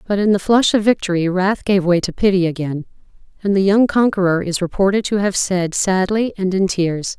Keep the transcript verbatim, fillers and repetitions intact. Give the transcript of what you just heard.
But in the flush of victory, wrath gave way to pity again, and the young conqueror is reported to have said sadly and in tears,